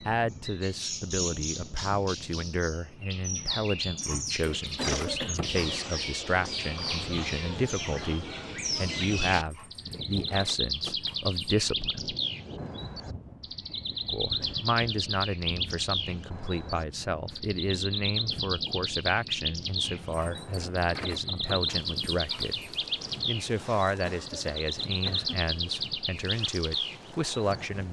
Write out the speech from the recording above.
Add to this ability a power to endure and an intelligently chosen course in the face of distraction, confusion, and difficulty, and you have the essence of discipline. Mind is not a name for something complete by itself. It is a name for a course of action insofar as that is intelligently directed. Insofar, that is to say, as aims, ends, enter into it, with selection of